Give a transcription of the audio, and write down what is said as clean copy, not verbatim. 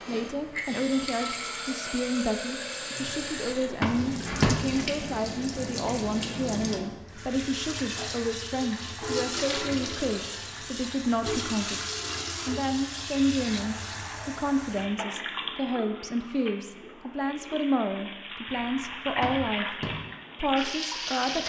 Later, when Odenkirk was spearing Buffy, if he shifted over his enemies, he became so frightened that they all wanted to run away. But if he shifted over his friends, they were so filled with courage that they could not be conquered. And then came the rumors, the confidences, the hopes and fears, the plans for the morrow, the plans for all life. Porges, or other